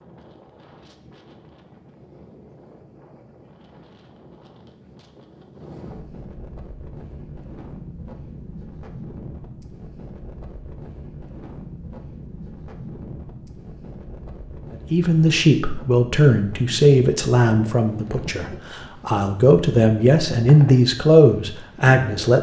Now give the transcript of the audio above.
Even the sheep will turn to save its lamb from the butcher. I'll go to them, yes, and in these clothes. Agnes, let